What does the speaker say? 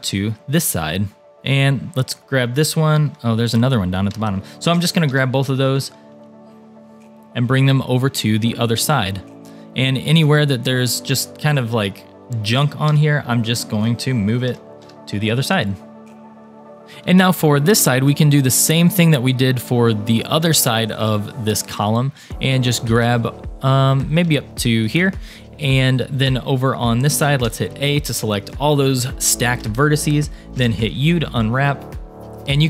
to this side. And let's grab this one. Oh, there's another one down at the bottom. So I'm just gonna grab both of those and bring them over to the other side. And anywhere that there's just kind of like junk on here, I'm just going to move it to the other side. And now for this side, we can do the same thing that we did for the other side of this column and just grab maybe up to here. And then over on this side, let's hit A to select all those stacked vertices, then hit U to unwrap. And you